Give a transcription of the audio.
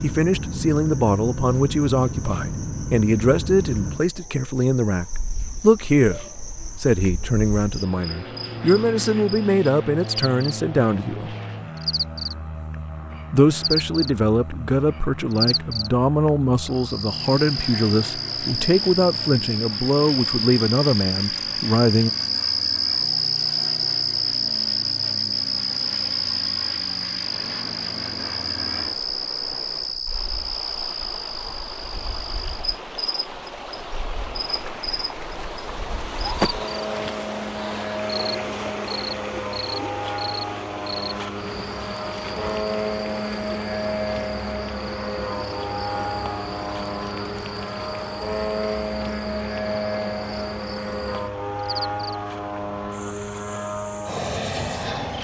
He finished sealing the bottle upon which he was occupied, and he addressed it and placed it carefully in the rack. "Look here," said he, turning round to the miner. "Your medicine will be made up in its turn and sent down to you." Those specially developed gutta-percha-like abdominal muscles of the hardened pugilist will take without flinching a blow which would leave another man writhing.